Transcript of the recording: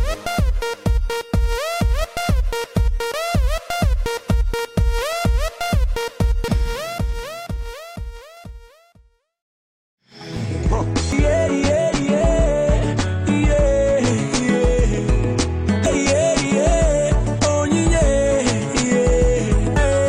(no speech)